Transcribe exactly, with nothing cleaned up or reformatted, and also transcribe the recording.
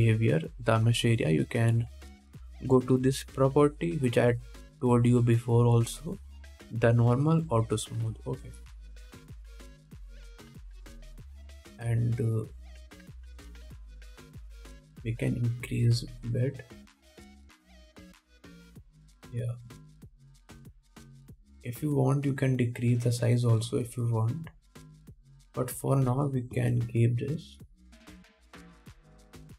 behavior, the mesh area, you can go to this property which I told you before also, the normal auto smooth. Okay, and uh, we can increase bit. Yeah, if you want you can decrease the size also if you want, but for now we can keep this.